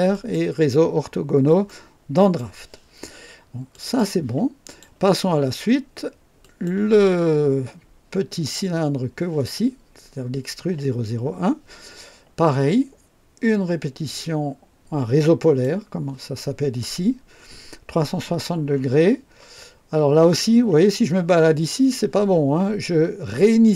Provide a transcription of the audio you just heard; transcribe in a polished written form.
et réseaux orthogonaux dans Draft. Donc, ça c'est bon. Passons à la suite. Le petit cylindre que voici, c'est-à-dire l'extrude 001. Pareil, une répétition, un réseau polaire, comme ça s'appelle ici, 360 degrés. Alors là aussi, vous voyez, si je me balade ici, c'est pas bon, hein. Je réinitie